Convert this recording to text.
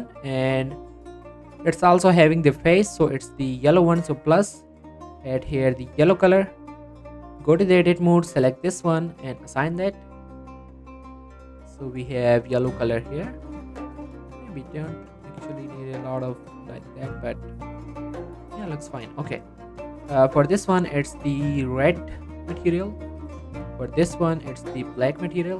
and it's also having the face, so it's the yellow one. So plus, add here the yellow color, go to the edit mode, select this one and assign that. So we have yellow color here. We don't actually need a lot of like that, but yeah, looks fine. Okay, for this one it's the red material, for this one it's the black material,